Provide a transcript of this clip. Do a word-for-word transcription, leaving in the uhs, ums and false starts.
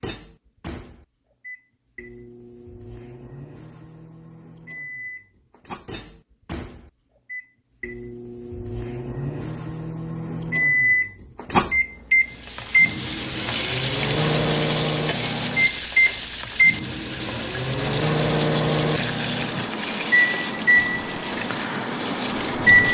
(no speech)